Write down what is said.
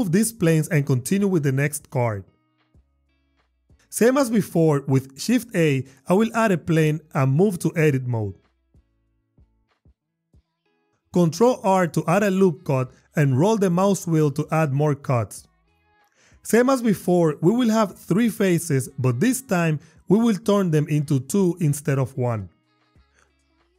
Move these planes and continue with the next card. Same as before, with Shift A, I will add a plane and move to edit mode. Ctrl R to add a loop cut and roll the mouse wheel to add more cuts. Same as before, we will have 3 faces, but this time we will turn them into 2 instead of 1.